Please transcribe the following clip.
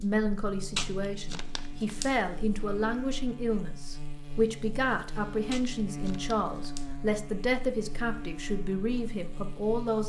melancholy situation, he fell into a languishing illness, which begat apprehensions in Charles, lest the death of his captive should bereave him of all those